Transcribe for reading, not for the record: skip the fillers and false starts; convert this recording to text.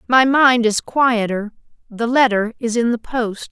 My mind is quieter. The letter is in the post.